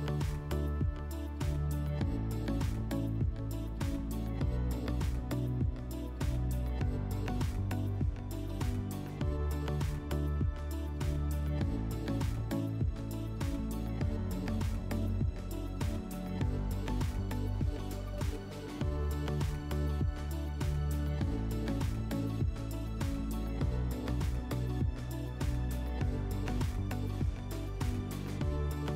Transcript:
(no speech)